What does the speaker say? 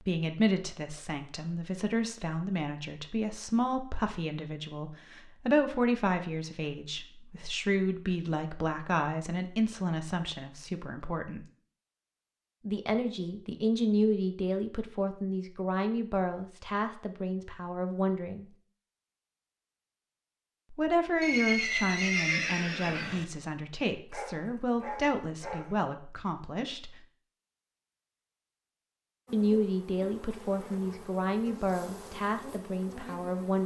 Being admitted to this sanctum, the visitors found the manager to be a small, puffy individual, about 45 years of age, with shrewd, bead-like black eyes and an insolent assumption of superimportance. The energy, the ingenuity daily put forth in these grimy burrows tasked the brain's power of wondering. Whatever your charming and energetic nieces undertake, sir, will doubtless be well accomplished. Ingenuity daily put forth in these grimy burrows tasked the brain's power of wondering.